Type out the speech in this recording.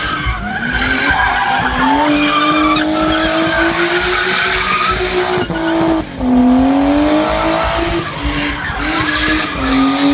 (no speech)